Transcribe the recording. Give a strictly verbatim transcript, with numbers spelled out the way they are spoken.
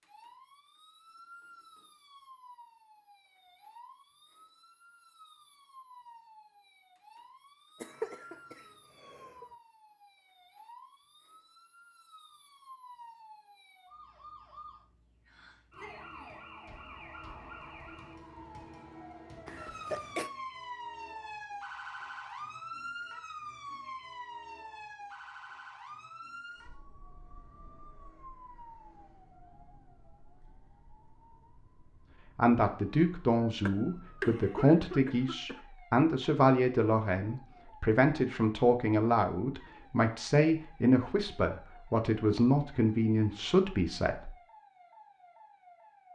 and that the Duc d'Anjou, with the Comte de Guiche and the Chevalier de Lorraine, prevented from talking aloud, might say in a whisper what it was not convenient should be said.